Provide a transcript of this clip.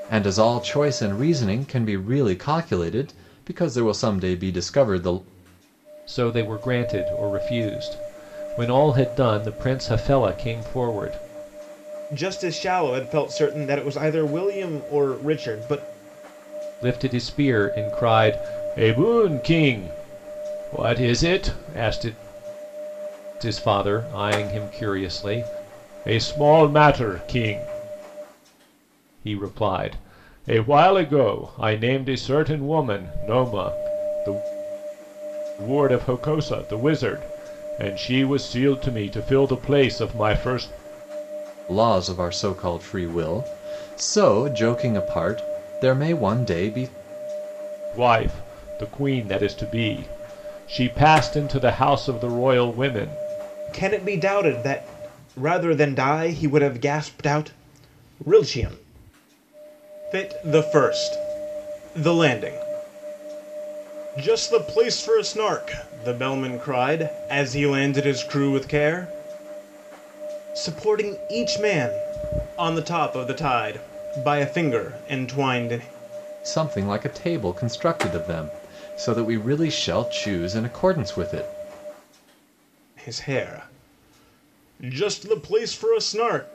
And as all choice and reasoning can be really calculated, because there will some day be discovered the... So they were granted or refused. When all had done, the Prince Hafela came forward. Justice Shallow had felt certain that it was either William or Richard, but... lifted his spear and cried, "A boon, King!" "What is it?" asked his father, eyeing him curiously. "A small matter, King," he replied. "A while ago I named a certain woman, Noma, the ward of Hokosa, the wizard, and she was sealed to me to fill the place of my first laws of our so-called free will. So, joking apart, there may one day be wife, the queen that is to be. She passed into the house of the royal women." Can it be doubted that, rather than die, he would have gasped out, "Rilchiam." Fit the First. The Landing. "Just the place for a Snark," the bellman cried, as he landed his crew with care, supporting each man on the top of the tide by a finger entwined in something like a table constructed of them, so that we really shall choose in accordance with it. His hair. "Just the place for a Snark."